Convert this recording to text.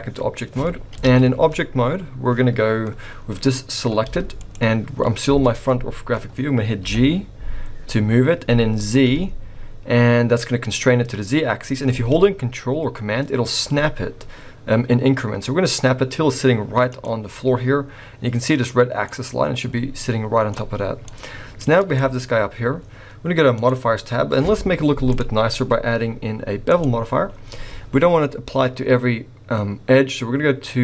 into object mode, and in object mode we're going to go with this selected, and I'm still in my front orthographic view. I'm going to hit G to move it, and then Z, and that's going to constrain it to the Z axis. And if you hold in Control or Command, it'll snap it in increments. So we're going to snap it till it's sitting right on the floor here, and you can see this red axis line. It should be sitting right on top of that. So now we have this guy up here. We're going to go to Modifiers tab, and let's make it look a little bit nicer by adding in a bevel modifier. We don't want it applied to every edge, so we're going to go to